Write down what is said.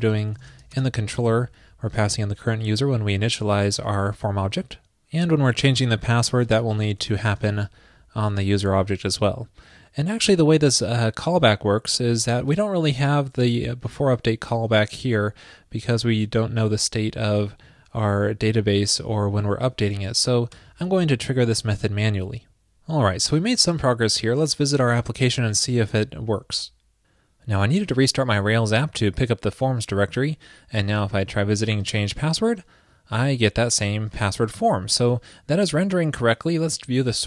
doing in the controller, we're passing in the current user when we initialize our form object. And when we're changing the password, that will need to happen on the user object as well. And actually the way this callback works is that we don't really have the before update callback here because we don't know the state of our database or when we're updating it. So I'm going to trigger this method manually. Alright, so we made some progress here. Let's visit our application and see if it works. Now I needed to restart my Rails app to pick up the forms directory, and now if I try visiting change password, I get that same password form. So that is rendering correctly. Let's view the